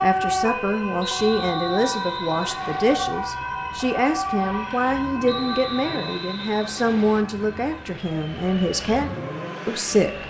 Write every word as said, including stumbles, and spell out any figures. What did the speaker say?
After supper, while she and Elizabeth washed the dishes, she asked him why he didn't get married and have someone to look after him and his cat who was sick.